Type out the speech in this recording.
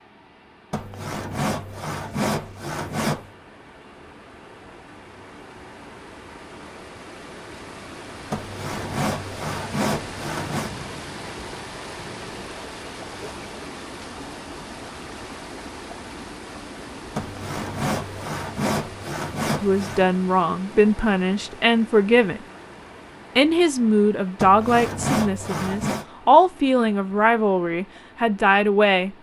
Who has done wrong, been punished, and forgiven. In his mood of dog-like submissiveness, all feeling of rivalry had died away,